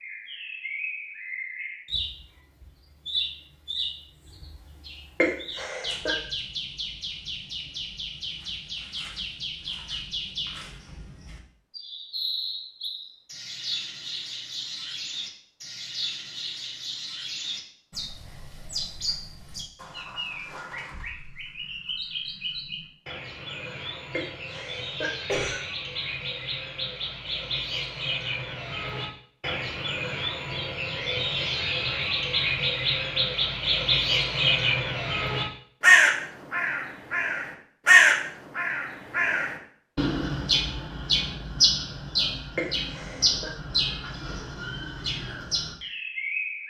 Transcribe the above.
(no speech)